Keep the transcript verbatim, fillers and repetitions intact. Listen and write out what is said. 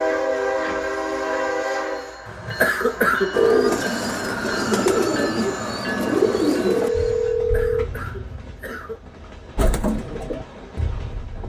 (no speech)